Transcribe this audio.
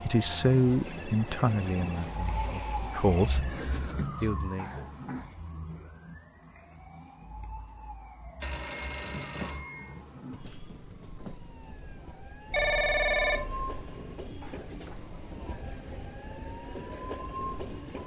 It is so entirely a matter of course. Field label.